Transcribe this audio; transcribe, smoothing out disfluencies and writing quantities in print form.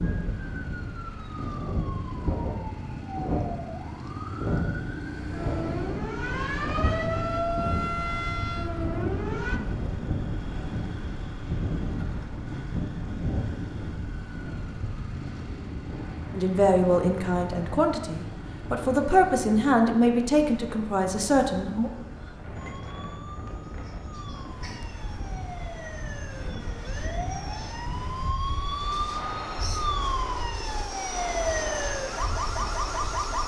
And invariable in kind and quantity, but for the purpose in hand it may be taken to comprise a certain